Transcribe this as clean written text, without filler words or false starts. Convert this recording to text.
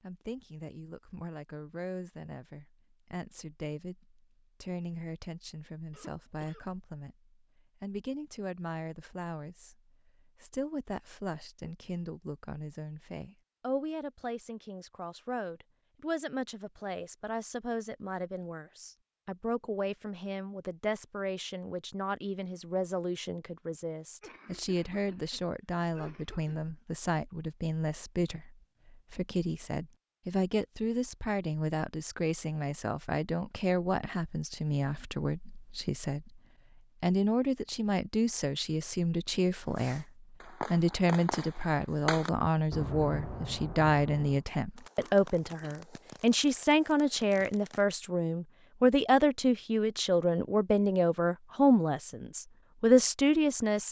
"I'm thinking that you look more like a rose than ever," answered David, turning her attention from himself by a compliment, and beginning to admire the flowers, still with that flushed and kindled look on his own face. "Oh, we had a place in King's Cross Road. It wasn't much of a place, but I suppose it might have been worse. I broke away from him with a desperation which not even his resolution could resist." If she had heard the short dialogue between them, the sight would have been less bitter, for Kitty said, "If I get through this parting without disgracing myself, I don't care what happens to me afterward," she said, and in order that she might do so she assumed a cheerful air, and determined to depart with all the honours of war if she died in the attempt. It opened to her, and she sank on a chair in the first room, where the other two Hewitt children were bending over home lessons, with a studiousness